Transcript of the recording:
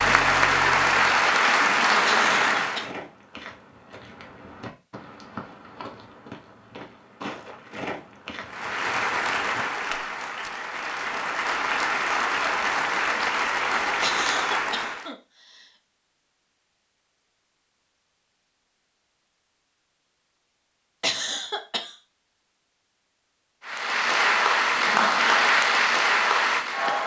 (no speech)